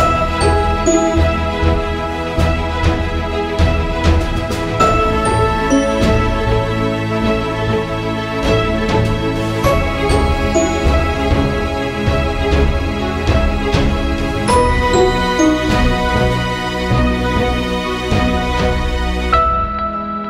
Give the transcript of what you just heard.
(no speech)